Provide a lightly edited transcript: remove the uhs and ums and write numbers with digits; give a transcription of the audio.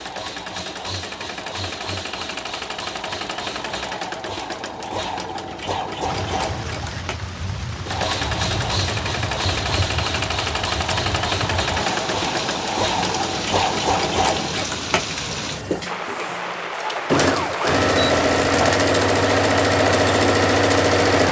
(no speech)